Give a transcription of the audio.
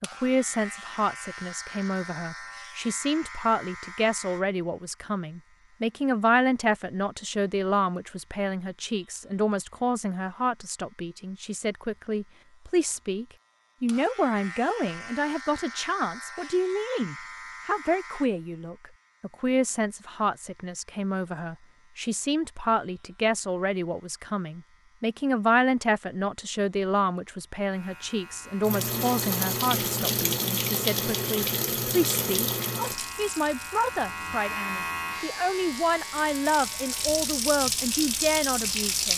A queer sense of heartsickness came over her. She seemed partly to guess already what was coming. Making a violent effort not to show the alarm which was paling her cheeks and almost causing her heart to stop beating, she said quickly, "Please speak. You know where I'm going, and I have got a chance. What do you mean? How very queer you look." A queer sense of heartsickness came over her. She seemed partly to guess already what was coming. Making a violent effort not to show the alarm which was paling her cheeks and almost causing her heart to stop beating, she said quickly, "Please speak." "Oh, he's my brother," cried Annie. "The only one I love in all the world, and you dare not abuse him."